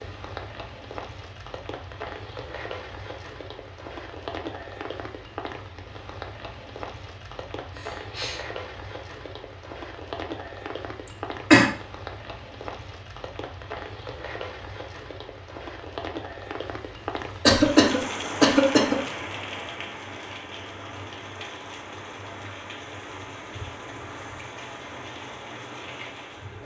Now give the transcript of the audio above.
(no speech)